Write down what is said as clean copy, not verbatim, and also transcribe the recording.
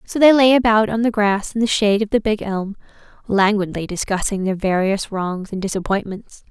So they lay about on the grass in the shade of the big elm, languidly discussing their various wrongs and disappointments.